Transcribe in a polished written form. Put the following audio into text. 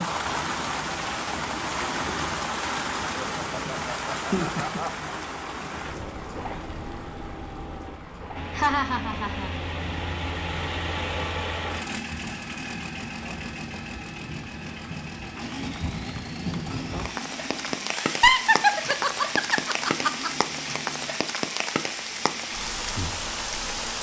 (no speech)